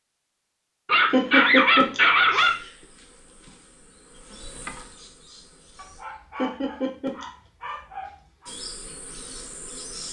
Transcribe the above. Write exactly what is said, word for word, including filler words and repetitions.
(no speech)